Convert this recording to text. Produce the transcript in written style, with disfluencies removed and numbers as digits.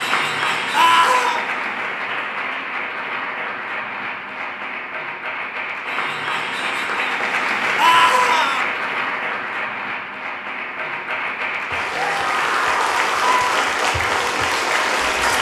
(no speech)